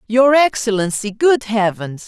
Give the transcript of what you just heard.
Your Excellency, good heavens!